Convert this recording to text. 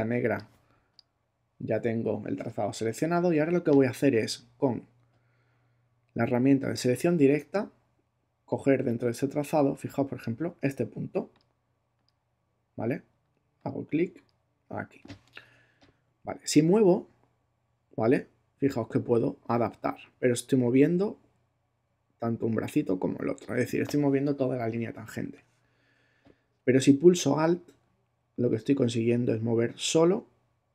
la negra ya tengo el trazado seleccionado y ahora lo que voy a hacer es, con la herramienta de selección directa, coger dentro de ese trazado, fijaos por ejemplo, este punto, ¿vale? Hago clic aquí. Vale, si muevo, ¿vale? Fijaos que puedo adaptar, pero estoy moviendo tanto un bracito como el otro, es decir, estoy moviendo toda la línea tangente. Pero si pulso Alt, lo que estoy consiguiendo es mover solo